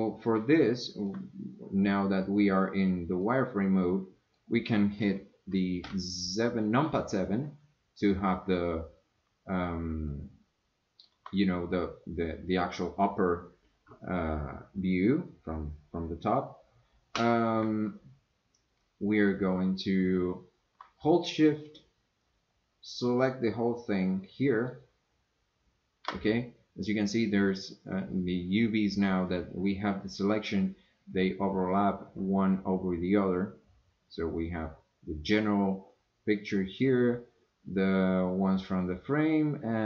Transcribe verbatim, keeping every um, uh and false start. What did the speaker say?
for this, now that we are in the wireframe mode, we can hit the seven, numpad seven to have the um, you know the the the actual upper uh, view from from the top. Um, we're going to hold shift, select the whole thing here. Okay, as you can see, there's uh, the U Vs now that we have the selection, they overlap one over the other. So we have the general picture here, the ones from the frame, and